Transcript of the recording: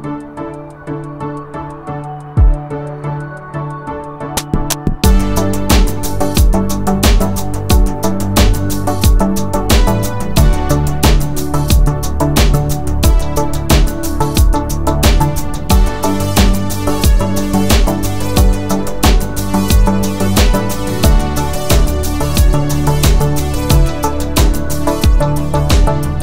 (no speech)